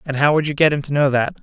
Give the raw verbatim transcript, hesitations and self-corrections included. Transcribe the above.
And how would you get him to know that?